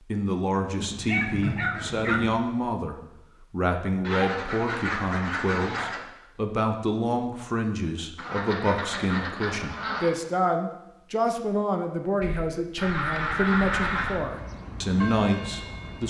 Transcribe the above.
In the largest teepee sat a young mother, wrapping red porcupine quills about the long fringes of a buckskin cushion. This done, Joss went on at the boarding house at Chingham pretty much as before. And nights, the